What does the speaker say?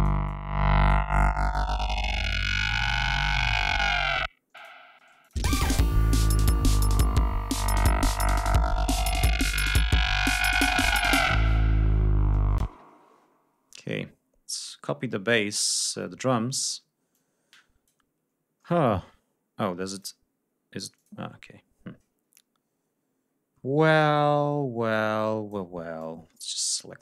Okay, let's copy the bass, the drums. Huh. Oh, does it... is it... Oh, okay. Well. Let's just select